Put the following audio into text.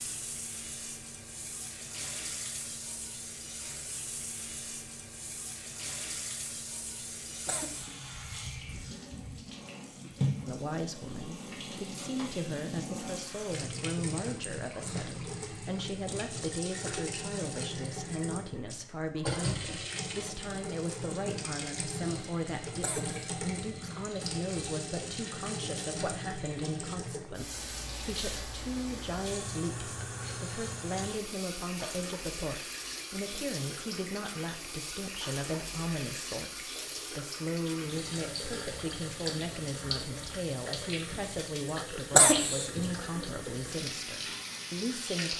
The wise woman, it seemed to her as if her soul had grown larger of a sudden, and she had left the days of her childishness and naughtiness far behind her. This time it was the right arm of the semaphore that did it, and Duke's honest nose was but too conscious of what happened in consequence. He took 2 giant leaps. The first landed him upon the edge of the porch. In appearance he did not lack distinction of an ominous sort. The slow, rhythmic, perfectly controlled mechanism of his tail as he impressively walked the ground was incomparably sinister. Loosing